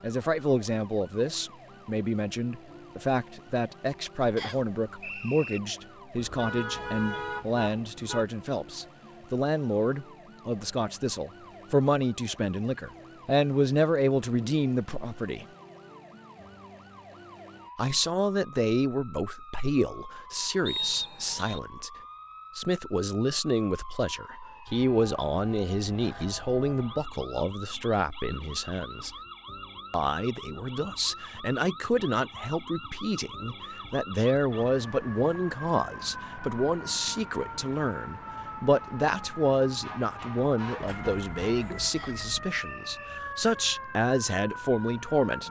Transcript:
As a frightful example of this, may be mentioned the fact that ex-Private Hornibrook mortgaged his cottage and land to Sergeant Phelps, the landlord of the Scotch Thistle, for money to spend in liquor, and was never able to redeem the property. I saw that they were both pale, serious, silent. Smith was listening with pleasure. He was on his knees, holding the buckle of the strap in his hands. They were thus, and I could not help repeating that there was but one cause, but one secret to learn, but that was not one of those vague, sickly suspicions, such as had formerly tormented